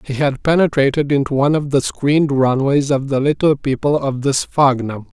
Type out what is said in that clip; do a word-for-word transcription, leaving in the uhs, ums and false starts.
He had penetrated into one of the screened runways of the little people of the Sphagna.